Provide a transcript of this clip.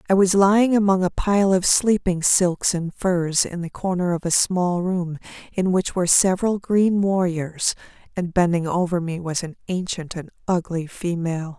I was lying among a pile of sleeping silks and furs in the corner of a small room in which were several green warriors, and bending over me was an ancient and ugly female.